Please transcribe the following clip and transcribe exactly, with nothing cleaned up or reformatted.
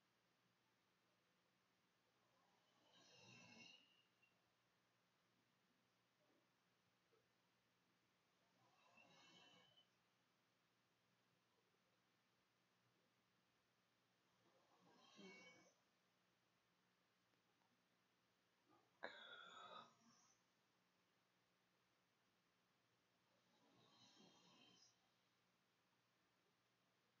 (no speech)